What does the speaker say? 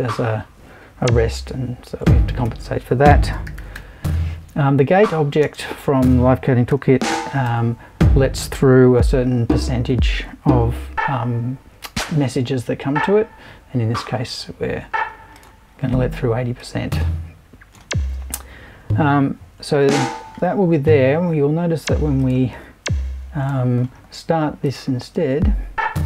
There's a rest, and so we have to compensate for that. The gate object from the Live Coding Toolkit lets through a certain percentage of messages that come to it, and in this case we're going to let through 80%. So that will be there. You'll notice that when we start this instead,